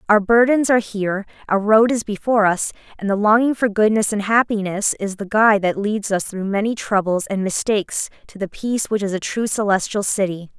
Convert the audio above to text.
Our burdens are here, our road is before us, and the longing for goodness and happiness is the guide that leads us through many troubles and mistakes to the peace which is a true celestial city.